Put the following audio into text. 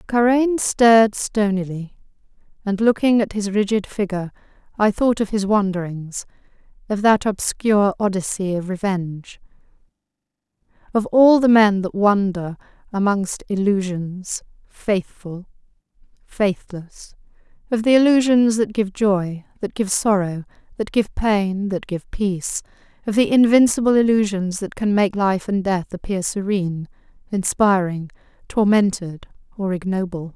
Karain stared stonily, and looking at his rigid figure, I thought of his wanderings, of that obscure odyssey of revenge. Of all the men that wander amongst illusions, faithful, faithless, of the illusions that give joy, that give sorrow, that give pain, that give peace, of the invincible illusions that can make life and death appear serene, inspiring, tormented, or ignoble.